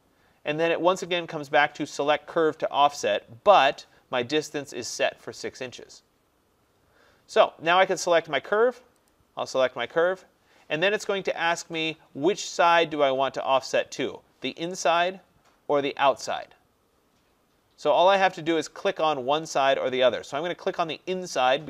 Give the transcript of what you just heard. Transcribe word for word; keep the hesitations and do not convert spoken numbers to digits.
And then it once again comes back to select curve to offset, but my distance is set for six inches. So now I can select my curve. I'll select my curve. And then it's going to ask me which side do I want to offset to, the inside or the outside. So all I have to do is click on one side or the other. So I'm going to click on the inside